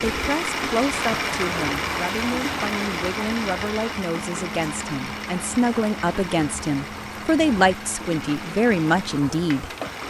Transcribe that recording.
They pressed close up to him, rubbing their funny, wiggling rubber-like noses against him and snuggling up against him, for they liked Squinty very much indeed.